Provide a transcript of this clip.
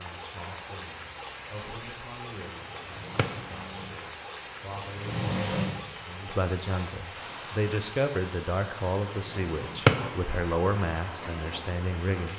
Exactly. In the Hollywood, movies dominated, properties owned by the jungle. They discovered the dark hull of the sea witch, with her lower masts and their standing rigging.